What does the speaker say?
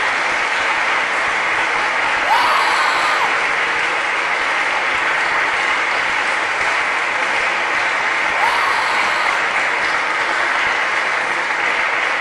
(no speech)